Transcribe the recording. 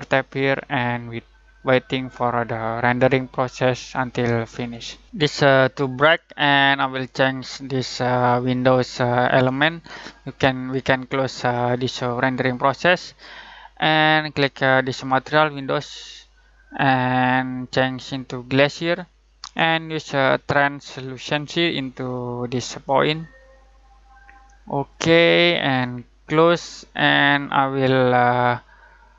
tap here and waiting for the rendering process until finish. This to break, and I will change this Windows element. We can close this rendering process and click this material Windows and change into Glacier and use translucency into this point. Okay, and close, and I will